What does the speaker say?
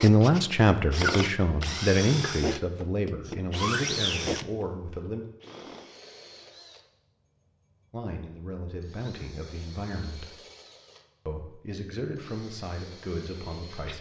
In the last chapter, it was shown that an increase of the labor in a limited area or with a limited line in the relative bounty of the environment is exerted from the side of goods upon the price